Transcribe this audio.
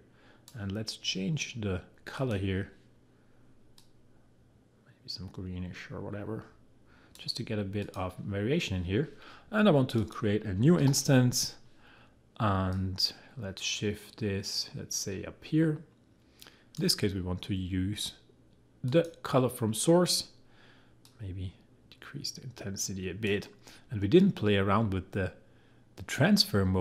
And let's change the color here. Maybe some greenish or whatever, just to get a bit of variation in here. And I want to create a new instance, and let's shift this, let's say up here. In this case, we want to use the color from source, maybe decrease the intensity a bit. And we didn't play around with the transfer mode.